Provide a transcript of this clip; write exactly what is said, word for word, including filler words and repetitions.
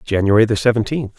January the seventeenth.